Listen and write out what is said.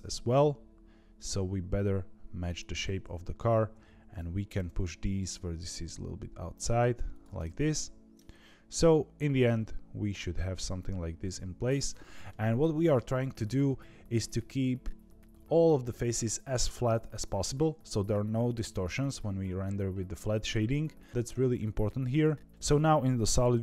as well. So we better match the shape of the car, and we can push these vertices a little bit outside like this. So in the end, we should have something like this in place. And what we are trying to do is to keep all of the faces as flat as possible, so there are no distortions when we render with the flat shading. That's really important here. So now in the solid